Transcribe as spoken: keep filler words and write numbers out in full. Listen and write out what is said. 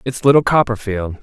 It's Little Copperfield.